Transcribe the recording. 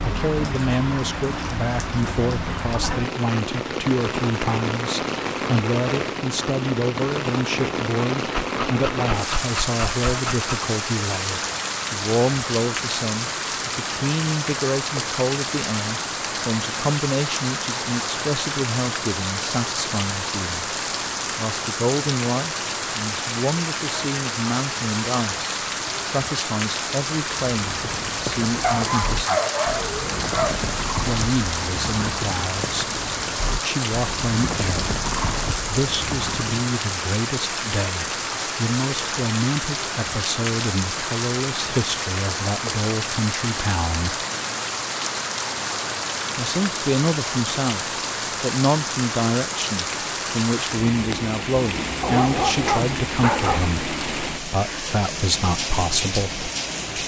I carried the manuscript back and forth across the Atlantic 2 or 3 times, and read it and studied over it on shipboard, and at last I saw where the difficulty lay. The warm glow of the sun, with the keen invigorating cold of the air, forms a combination which is inexpressibly health-giving and satisfying feeling, whilst the golden light and this wonderful scene of mountain and ice satisfies every claim to scenic magnificence. Clarinha was in the clouds. She walked on air. This was to be the greatest day, the most romantic episode in the colourless history of that dull country town. There seems to be another from south, but none from the direction from which the wind is now blowing, and she tried to come to him, but that was not possible.